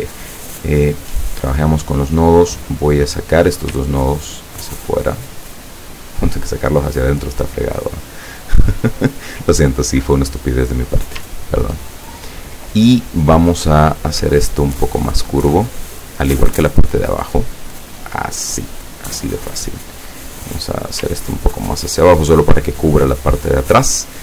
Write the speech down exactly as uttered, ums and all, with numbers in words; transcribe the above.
eh, trabajamos con los nodos. Voy a sacar estos dos nodos hacia afuera. Punto que sacarlos hacia adentro está fregado. Lo siento, sí, fue una estupidez de mi parte, perdón. Y vamos a hacer esto un poco más curvo, al igual que la parte de abajo. Así, así de fácil. Vamos a hacer esto un poco más hacia abajo, solo para que cubra la parte de atrás.